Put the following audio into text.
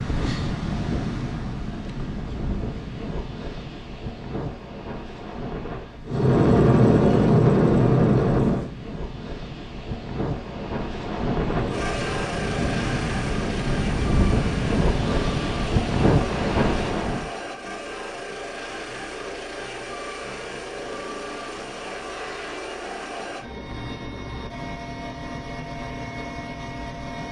(no speech)